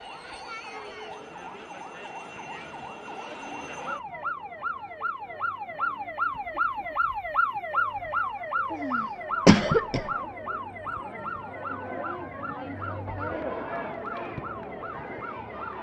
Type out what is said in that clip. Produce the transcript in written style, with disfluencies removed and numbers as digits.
(no speech)